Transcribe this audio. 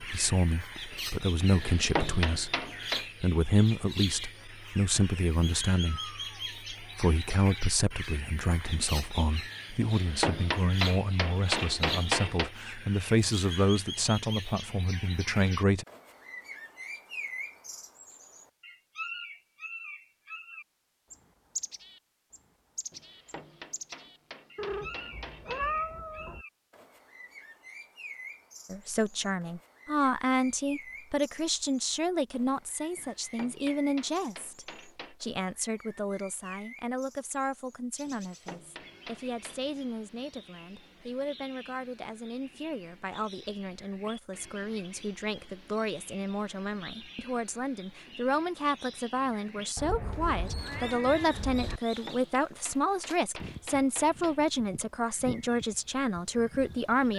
He saw me, but there was no kinship between us, and with him, at least, no sympathy of understanding, for he cowered perceptibly and dragged himself on. The audience had been growing more and more restless and unsettled, and the faces of those that sat on the platform had been betraying great so charming. Ah, Auntie, but a Christian surely could not say such things even in jest, she answered with a little sigh and a look of sorrowful concern on her face. If he had stayed in his native land, he would have been regarded as an inferior by all the ignorant and worthless Squireens who drank the glorious and immortal memory. Towards London, the Roman Catholics of Ireland were so quiet that the Lord Lieutenant could, without the smallest risk, send several regiments across St. George's Channel to recruit the army